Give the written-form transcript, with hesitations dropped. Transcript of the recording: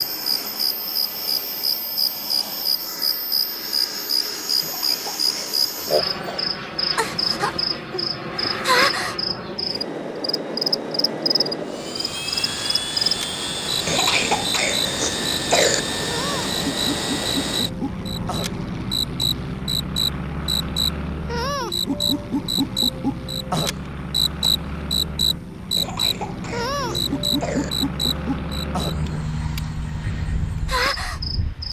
(no speech)